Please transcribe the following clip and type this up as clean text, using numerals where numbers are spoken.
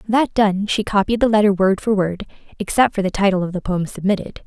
That done, she copied the letter word for word, except for the title of the poem submitted.